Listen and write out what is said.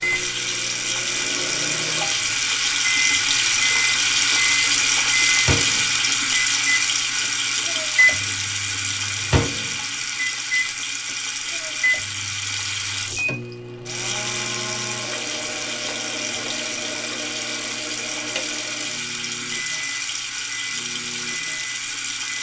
(no speech)